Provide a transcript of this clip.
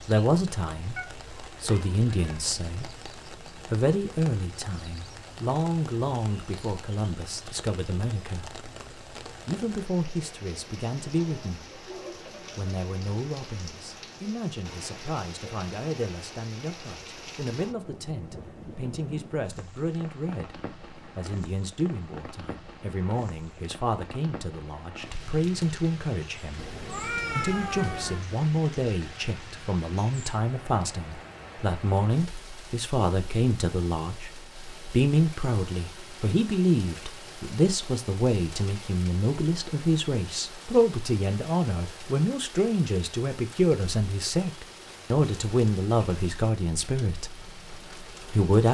There was a time, so the Indians say, a very early time, long, long before Columbus discovered America, even before histories began to be written, when there were no robins. Imagine his surprise to find Iadilla standing upright in the middle of the tent, painting his breast a brilliant red, as Indians do in wartime. Every morning his father came to the lodge to praise and to encourage him, and to rejoice in one more day checked from the long time of fasting. That morning his father came to the lodge, beaming proudly, for he believed that this was the way to make him the noblest of his race. Probity and honor were no strangers to Epicurus and his sect. In order to win the love of his guardian spirit, he would